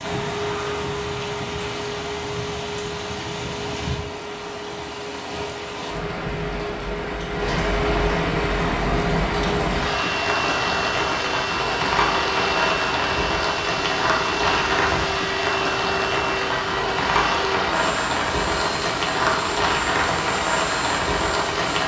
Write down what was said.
(no speech)